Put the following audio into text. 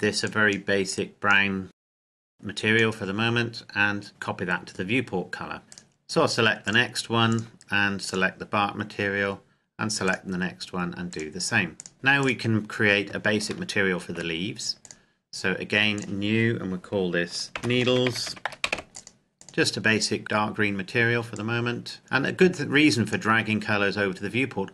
this a very basic brown material for the moment and copy that to the viewport color. So I'll select the next one and select the bark material and select the next one and do the same. Now we can create a basic material for the leaves. So again, new, and we'll call this needles. Just a basic dark green material for the moment. And a good reason for dragging colors over to the viewport